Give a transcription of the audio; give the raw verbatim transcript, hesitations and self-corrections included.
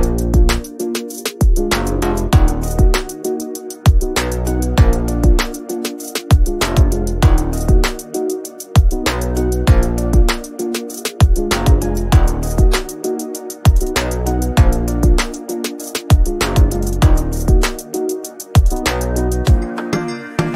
(no speech)